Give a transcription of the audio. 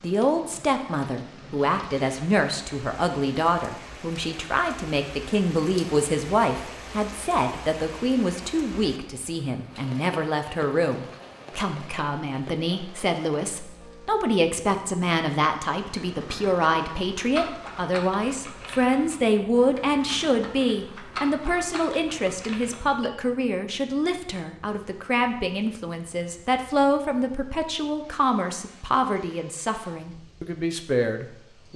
The old stepmother, who acted as nurse to her ugly daughter, whom she tried to make the king believe was his wife, had said that the queen was too weak to see him and never left her room. "Come, Anthony," said Louis. "Nobody expects a man of that type to be the pure-eyed patriot. Otherwise, friends they would and should be, and the personal interest in his public career should lift her out of the cramping influences that flow from the perpetual commerce of poverty and suffering." "Who could be spared.